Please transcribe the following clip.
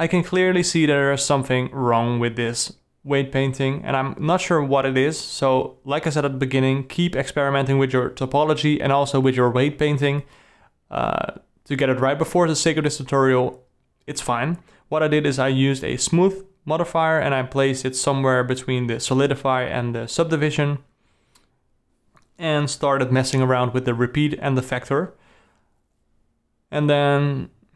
I can clearly see that there is something wrong with this weight painting, and I'm not sure what it is. So like I said at the beginning, keep experimenting with your topology and also with your weight painting to get it right before the sake of this tutorial. It's fine. What I did is I used a smooth modifier and I placed it somewhere between the solidify and the subdivision and started messing around with the repeat and the factor. And then